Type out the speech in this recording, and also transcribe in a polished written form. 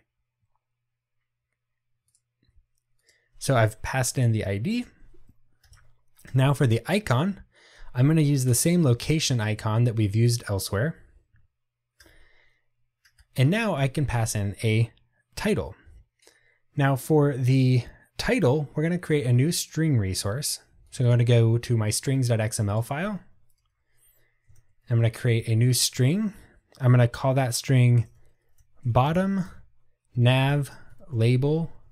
So I've passed in the ID. Now for the icon, I'm going to use the same location icon that we've used elsewhere. And now I can pass in a title. Now for the title, we're going to create a new string resource. So I'm going to go to my strings.xml file. I'm going to create a new string. I'm going to call that string bottom nav label